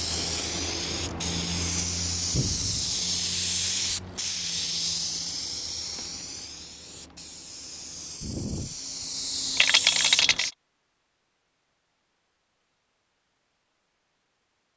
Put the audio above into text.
(no speech)